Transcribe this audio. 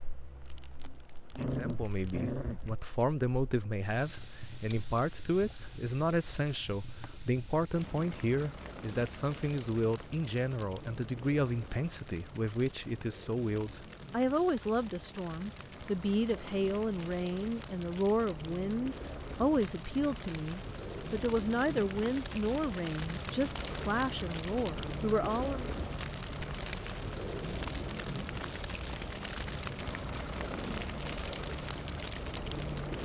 Example maybe. What form the motive may have and imparts to it is not essential. The important point here is that something is willed in general and the degree of intensity with which it is so willed. I have always loved a storm. The beat of hail and rain and the roar of wind always appealed to me. But there was neither wind nor rain, just flash and roar. We were all